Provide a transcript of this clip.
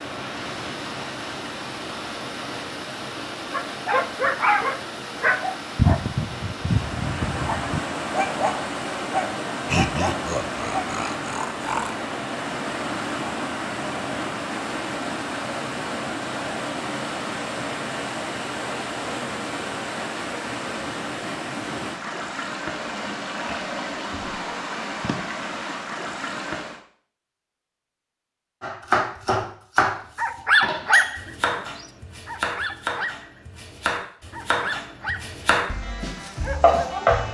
(no speech)